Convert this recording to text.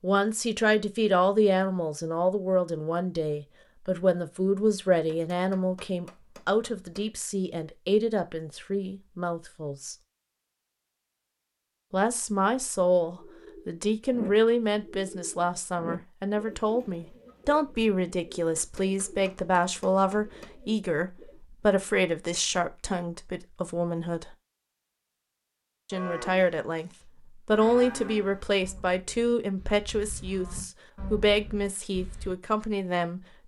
Once he tried to feed all the animals in all the world in one day, but when the food was ready, an animal came out of the deep sea and ate it up in 3 mouthfuls. Bless my soul, the deacon really meant business last summer and never told me. Don't be ridiculous, please, begged the bashful lover, eager, but afraid of this sharp-tongued bit of womanhood. Jin retired at length, but only to be replaced by 2 impetuous youths who begged Miss Heath to accompany them